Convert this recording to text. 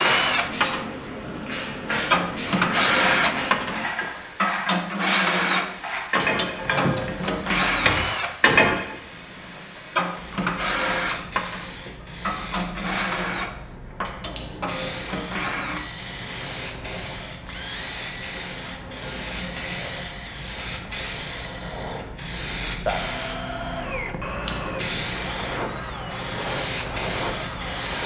(no speech)